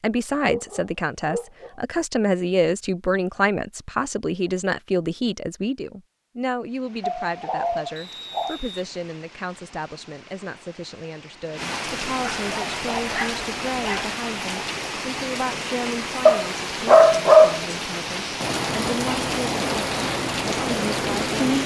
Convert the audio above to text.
And besides, said the Countess, accustomed as he is to burning climates, possibly he does not feel the heat as we do. No, you will be deprived of that pleasure. Her position in the Count's establishment is not sufficiently understood. The policies which flows from Mr. Gray behind them, thinking about German finance is connection with his purpose, and did not feel the to me